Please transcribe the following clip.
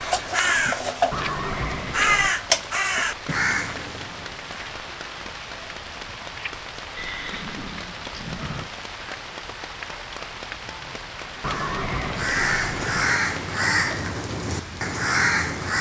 (no speech)